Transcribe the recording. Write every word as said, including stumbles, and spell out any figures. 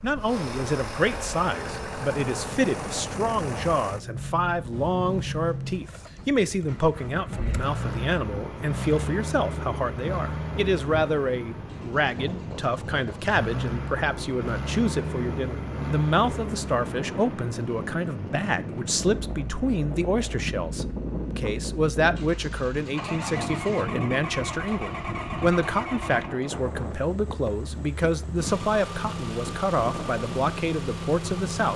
Not only is it of great size, but it is fitted with strong jaws and five long, sharp teeth. You may see them poking out from the mouth of the animal and feel for yourself how hard they are. It is rather a ragged, tough kind of cabbage, and perhaps you would not choose it for your dinner. The mouth of the starfish opens into a kind of bag which slips between the oyster shells. Case was that which occurred in eighteen sixty-four in Manchester, England, when the cotton factories were compelled to close because the supply of cotton was cut off by the blockade of the ports of the South